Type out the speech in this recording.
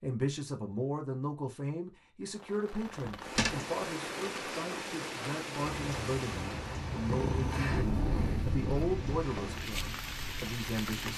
Ambitious of a more than local fame, he secured a patron and fought his first fight against Jack Barton's Burgundy in May 1884 at the old Borderos Club. Of these ambitious